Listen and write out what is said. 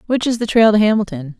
Which is the trail to Hamilton?